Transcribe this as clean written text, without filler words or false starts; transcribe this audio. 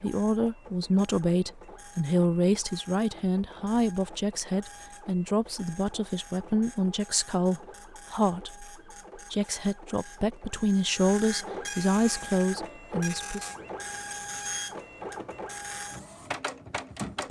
The order was not obeyed, and Hale raised his right hand high above Jack's head and dropped the butt of his weapon on Jack's skull, hard. Jack's head dropped back between his shoulders, his eyes closed, and his pistol...